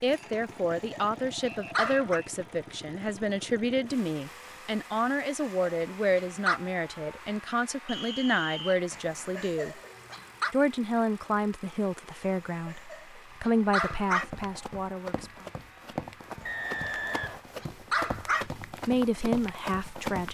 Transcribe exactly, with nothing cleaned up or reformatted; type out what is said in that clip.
If, therefore, the authorship of other works of fiction has been attributed to me, and honor is awarded where it is not merited, and consequently denied where it is justly due. George and Helen climbed the hill to the fairground, coming by the path past Waterworks Park. Made of him a half-tragic